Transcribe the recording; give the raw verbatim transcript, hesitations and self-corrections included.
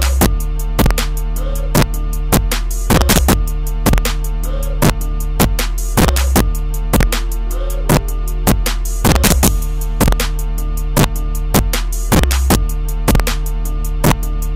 (no speech)